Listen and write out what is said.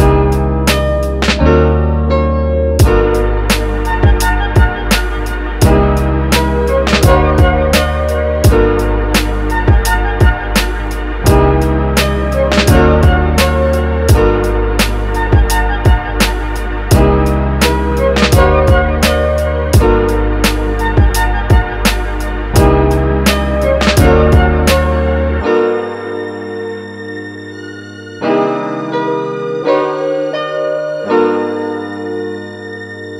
(no speech)